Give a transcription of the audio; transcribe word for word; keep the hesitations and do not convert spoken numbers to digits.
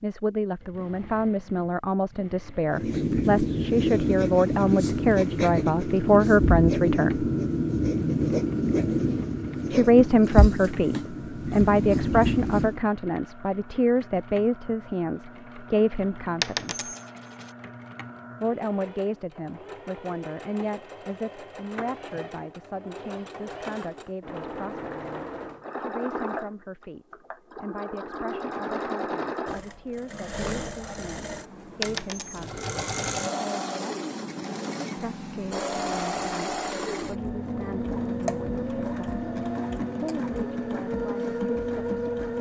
Miss Woodley left the room and found Miss Milner almost in despair, lest she should hear Lord Elmwood's carriage drive off before her friend's return. She raised him from her feet, and by the expression of her countenance, by the tears that bathed his hands, gave him confidence. Lord Elmwood gazed at him with wonder, and yet as if enraptured by the sudden change this conduct gave to his prospects. She raised him from her feet, and by the expression of her countenance, by the tears that bathed his hands, gave him confidence. Seth gazed at him, but he was not